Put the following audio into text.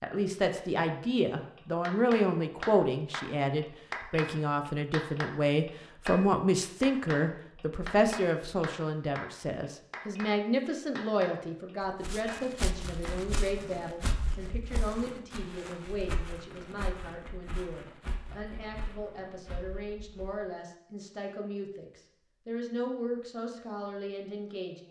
At least that's the idea, though I'm really only quoting," she added, breaking off in a different way, "from what Miss Thinker, the professor of social endeavor, says." His magnificent loyalty forgot the dreadful tension of his own great battle and pictured only the tedium of waiting which it was my part to endure. An actable episode arranged more or less in Steichomuthics. There is no work so scholarly and engaging